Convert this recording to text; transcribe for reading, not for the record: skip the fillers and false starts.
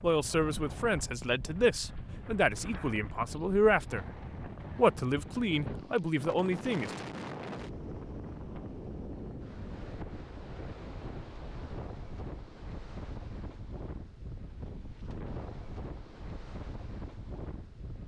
Loyal service with friends has led to this, and that is equally impossible hereafter. What, to live clean? I believe the only thing is